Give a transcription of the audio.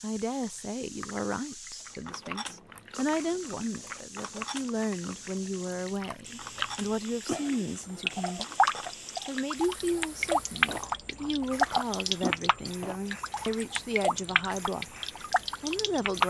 I dare say you are right, said the Sphinx, and I don't wonder that what you learned when you were away, and what you have seen since you came back, have made you feel certain that you were the cause of everything going. They reached the edge of a high bluff. On the level ground,